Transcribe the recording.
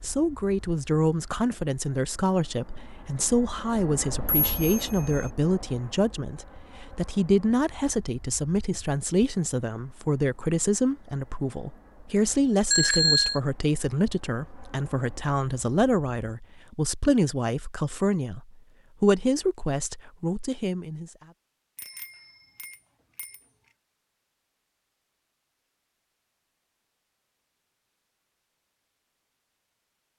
So great was Jerome's confidence in their scholarship, and so high was his appreciation of their ability and judgment, that he did not hesitate to submit his translations to them for their criticism and approval. Scarcely less distinguished for her taste in literature and for her talent as a letter writer was Pliny's wife, Calphurnia, who at his request wrote to him in his absence.